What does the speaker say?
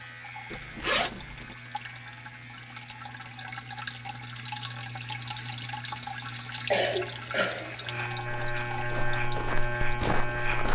(no speech)